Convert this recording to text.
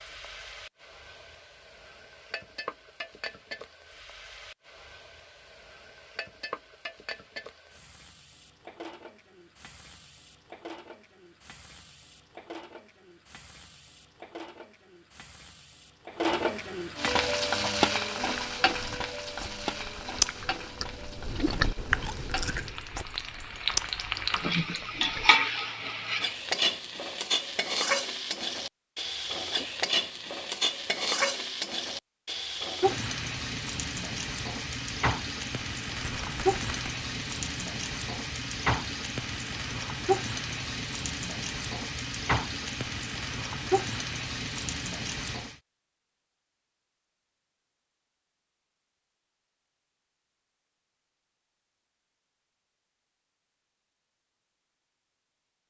(no speech)